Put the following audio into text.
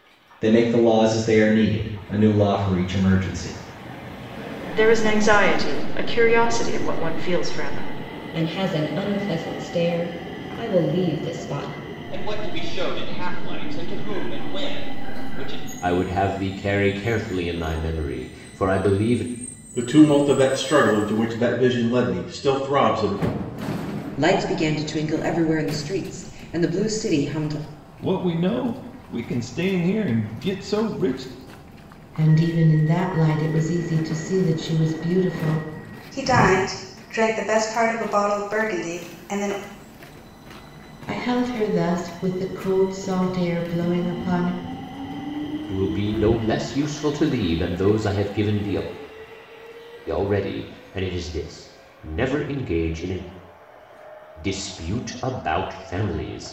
They make the laws as they are needed, a new law for each emergency. There is an anxiety, a curiosity of what one feels for Emma. And has an unpleasant stare. I will leave this spot. And what to be shown in half-lights, and to whom and when. I would have thee carry carefully in thy memory, for I believe the tumult of that struggle into which that vision led me still throbs in me. Lights began to twinkle everywhere in the streets, and the blue city hummed. What we know, we can stay in here and get so rich. And even in that light it was easy to see that she was beautiful. He dined, drank the best part of a bottle of Burgundy, and then I held her thus, with the cold salt air blowing upon her. You will be no less useful to thee than those I have given thee already, and it is this: never engage in a dispute about families.